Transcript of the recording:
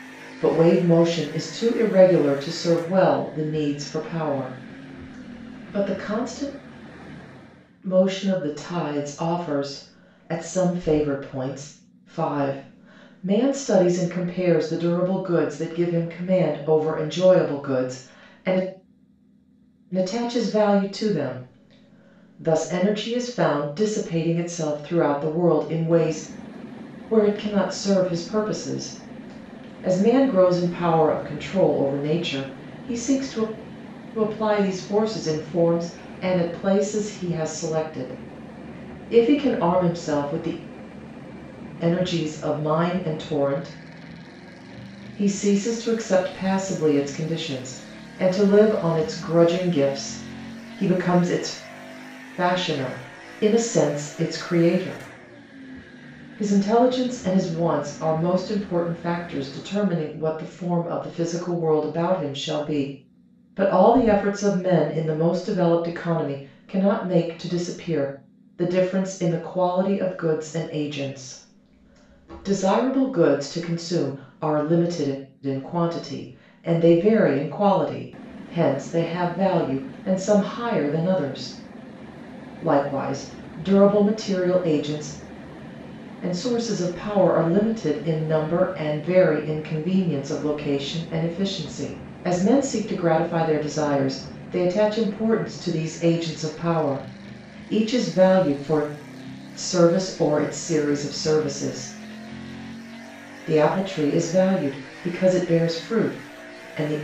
but wave motion is too irregular to serve well the needs for power. But the constant motion of the tides offers, at some favored points, 5. Man studies and compares the durable goods that give him command over enjoyable goods and attaches value to them. Thus energy is found dissipating itself throughout the world in ways where it cannot serve his purposes. As man grows in power of control over nature, he seeks to apply these forces in forms and at places he has selected. If he can arm himself with the energies of mine and torrent, he ceases to accept passively its conditions and to live on its grudging gifts. He becomes its fashioner, in a sense its creator. His intelligence and his wants are most important factors determining what the form of the physical world about him shall be. But all the efforts of men in the most developed economy cannot make to disappear the difference in the quality of goods and agents. Desirable goods to consume are limited in quantity, and they vary in quality. Hence, they have value, and some higher than others. Likewise, durable material agents and sources of power are limited in number and vary in convenience of location and efficiency. As men seek to gratify their desires, they attach importance to these agents of power. Each is valued for its service or its series of services. The apple tree is valued because it bears fruit, and the